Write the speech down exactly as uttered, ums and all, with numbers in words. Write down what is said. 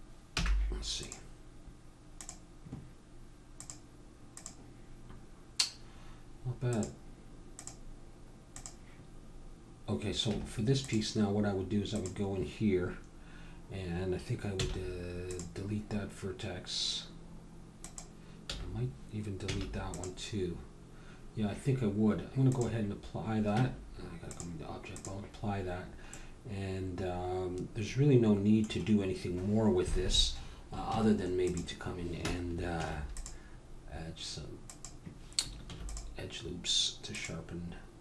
let's see. Not bad. Okay, so for this piece now, what I would do is I would go in here, and I think I would uh, delete that vertex. I might even delete that one too. Yeah, I think I would. I'm going to go ahead and apply that. I got to go into object mode, apply that. And um, there's really no need to do anything more with this, uh, other than maybe to come in and uh, add some edge loops to sharpen